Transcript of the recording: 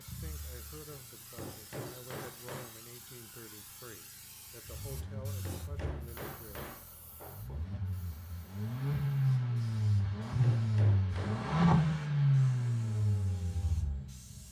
think I heard of the project when I was at Rome in 1833, at the Hotel of the Prussian Ministerial.